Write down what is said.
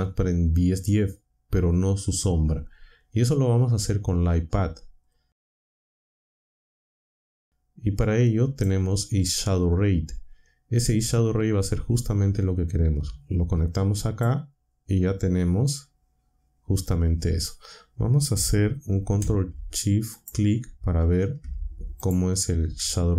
para BSDF, pero no su sombra. Y eso lo vamos a hacer con LightPath. Y para ello tenemos eShadowRay. Ese eShadowRay va a ser justamente lo que queremos. Lo conectamos acá y ya tenemos justamente eso. Vamos a hacer un Ctrl-Shift-Click para ver cómo es el Shadow